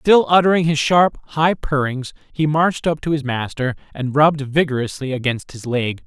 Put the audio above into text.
Still uttering his sharp, high purrings, he marched up to his master and rubbed vigorously against his leg.